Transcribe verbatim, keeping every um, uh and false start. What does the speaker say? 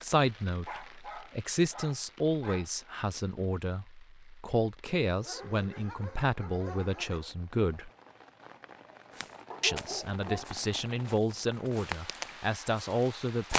Side note: existence always has an order, called chaos when incompatible with a chosen good. And a disposition involves an order, as does also the